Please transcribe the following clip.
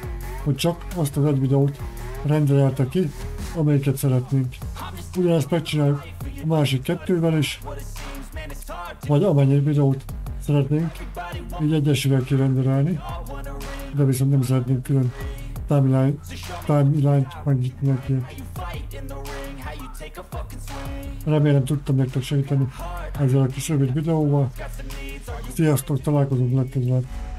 hogy csak azt a webvideót rendelte ki, amelyiket szeretnénk. Ugyanezt megcsináljuk a másik kettővel is, vagy amennyi videót szeretnénk így egyesével kirenderelni, de viszont nem szeretnénk külön timeline-t megnyitni neki. Remélem tudtam nektek segíteni ezzel a kis rövid videóval. Sziasztok, találkozunk legközelebb!